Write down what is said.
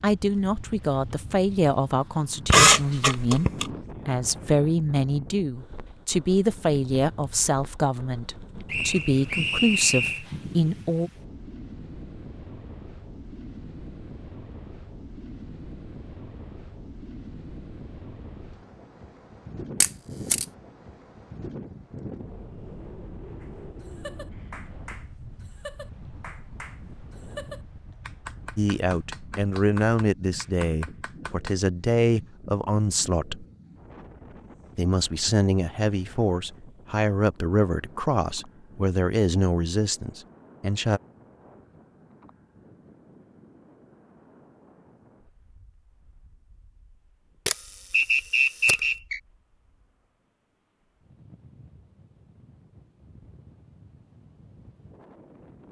I do not regard the failure of our constitutional union, as very many do, to be the failure of self-government, to be conclusive in all Ye out, and renown it this day, for 'tis a day of onslaught. They must be sending a heavy force higher up the river to cross, where there is no resistance, and shut.